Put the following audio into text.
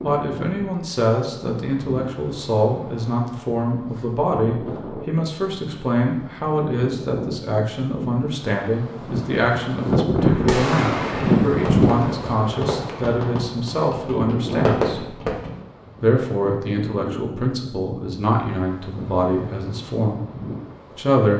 But if anyone says that the intellectual soul is not the form of the body, he must first explain how it is that this action of understanding is the action of this particular man, for each one is conscious that it is himself who understands. Therefore, the intellectual principle is not united to the body as its form. Each other